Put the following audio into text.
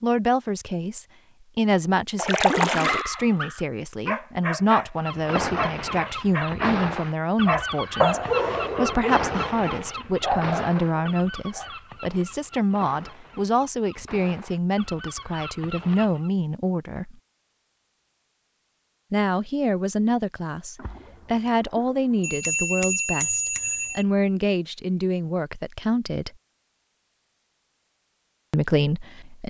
Lord Belpher's case, inasmuch as he took himself extremely seriously, and was not one of those who can extract humour even from their own misfortunes, was perhaps the hardest which comes under our notice. But his sister Maud was also experiencing mental disquietude of no mean order. Now here was another class that had all they needed of the world's best, and were engaged in doing work that counted. McLean,